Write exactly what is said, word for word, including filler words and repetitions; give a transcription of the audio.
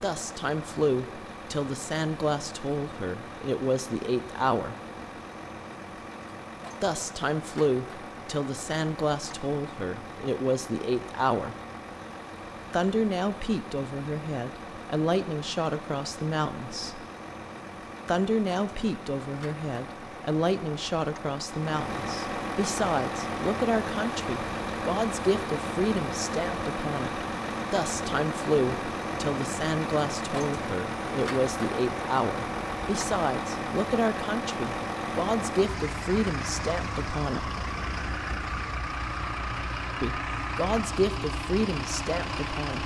Thus time flew, till the sandglass told her it was the eighth hour. Thus time flew, till the sandglass told her it was the eighth hour. Thunder now peeped over her head, and lightning shot across the mountains. Thunder now peeped over her head, and lightning shot across the mountains. Besides, look at our country, God's gift of freedom stamped upon it. Thus time flew, till the sandglass told her it was the eighth hour. Besides, look at our country, God's gift of freedom stamped upon it. God's gift of freedom stamped upon it.